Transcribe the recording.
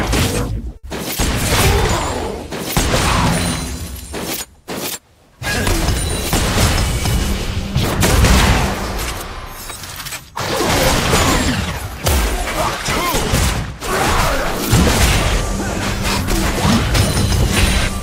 (no speech)